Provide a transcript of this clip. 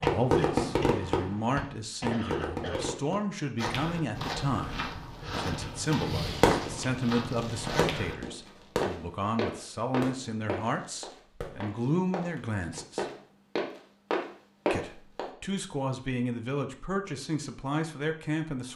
All this is remarked as singular, but storm should be coming at the time, since it symbolizes the sentiment of the spectators, who look on with sullenness in their hearts and gloom in their glances. Kit, 2 squaws being in the village purchasing supplies for their camp in the